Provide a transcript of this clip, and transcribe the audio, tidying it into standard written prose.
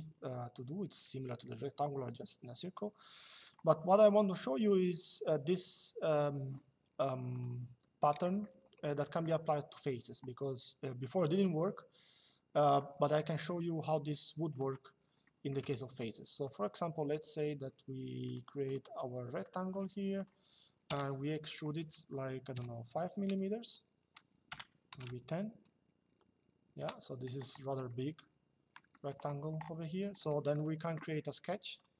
to do. It's similar to the rectangular, just in a circle. But what I want to show you is this pattern that can be applied to faces, because before it didn't work, but I can show you how this would work in the case of faces. So for example, let's say that we create our rectangle here and we extrude it like, I don't know, 5 millimeters, maybe 10. Yeah, so this is rather big rectangle over here. So then we can create a sketch